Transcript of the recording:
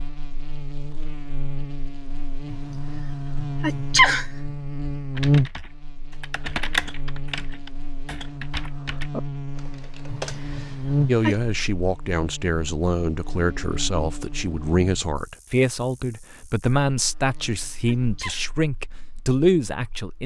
Achoo! Ilya, as she walked downstairs alone, declared to herself that she would wring his heart. Face altered, but the man's stature seemed to shrink, to lose actual